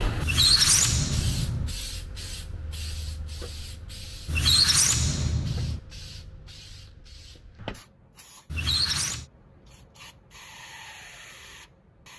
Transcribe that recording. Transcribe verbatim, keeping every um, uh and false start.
(no speech)